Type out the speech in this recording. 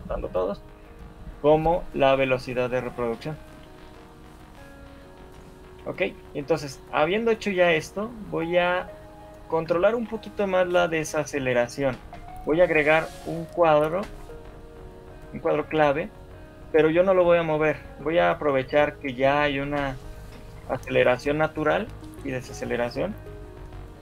dando todos, como la velocidad de reproducción. Ok, entonces, habiendo hecho ya esto, voy a controlar un poquito más la desaceleración. Voy a agregar un cuadro clave, pero yo no lo voy a mover. Voy a aprovechar que ya hay una aceleración natural y desaceleración.